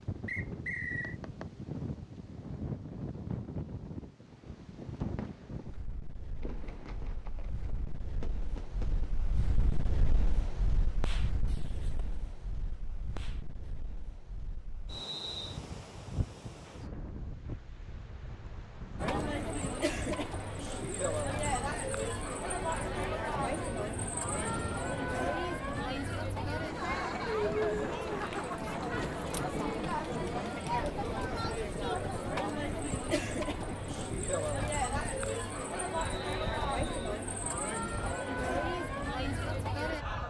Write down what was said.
(no speech)